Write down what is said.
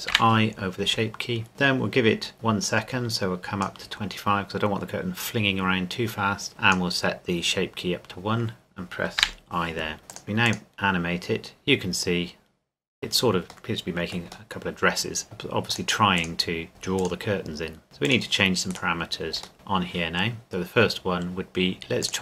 I over the shape key. Then we'll give it 1 second, so we'll come up to 25 because I don't want the curtain flinging around too fast, and we'll set the shape key up to 1 and press I there. If we now animate it, you can see it sort of appears to be making a couple of dresses, obviously trying to draw the curtains in. So we need to change some parameters on here now. So the first one would be, let's